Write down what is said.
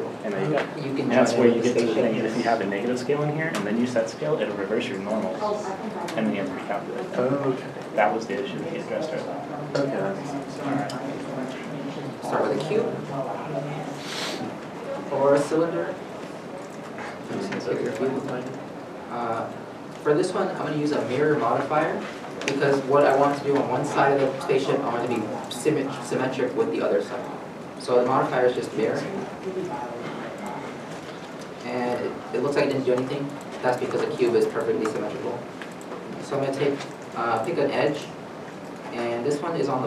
And that's where you get to the thing. And if you have a negative scale in here, and then you set scale, it'll reverse your normals. And then you have to recalculate. Oh, okay. That was the issue that he addressed earlier. Okay, that makes sense. Alright. Start with a cube. Or a cylinder. For this one, I'm going to use a mirror modifier because what I want to do on one side of the spaceship, I want to be symmetric with the other side. So the modifier is just mirror. And it looks like it didn't do anything. That's because the cube is perfectly symmetrical. So I'm going to pick an edge, and this one is on the